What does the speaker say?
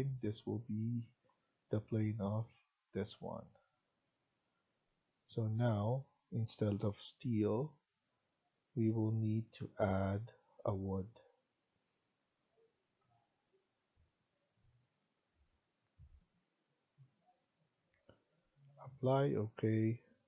this will be the plane of this one. So now, instead of steel, we will need to add a wood. Apply, OK.